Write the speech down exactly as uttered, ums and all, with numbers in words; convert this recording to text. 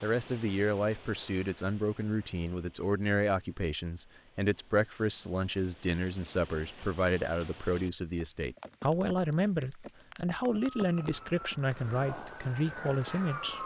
The rest of the year life pursued its unbroken routine with its ordinary occupations, and its breakfasts, lunches, dinners and suppers provided out of the produce of the estate. How well I remember it, and how little any description I can write can recall his image.